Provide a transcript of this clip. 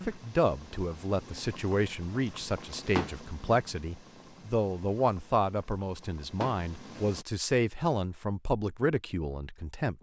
perfect dub to have let the situation reach such a stage of complexity, though the one thought uppermost in his mind was to save Helen from public ridicule and contempt.